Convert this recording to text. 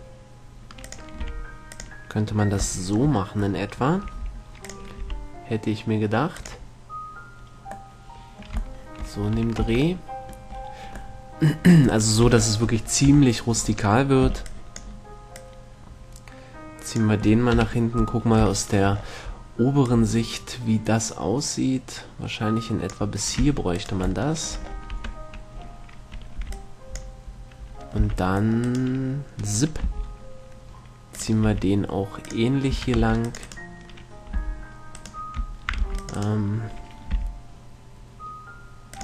Könnte man das so machen in etwa? Hätte ich mir gedacht. So in dem Dreh. Also so, dass es wirklich ziemlich rustikal wird. Ziehen wir den mal nach hinten. Gucken wir aus der oberen Sicht, wie das aussieht. Wahrscheinlich in etwa bis hier bräuchte man das. Und dann zip. Ziehen wir den auch ähnlich hier lang.